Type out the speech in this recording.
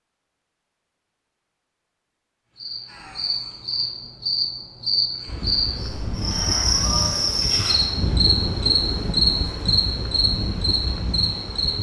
(no speech)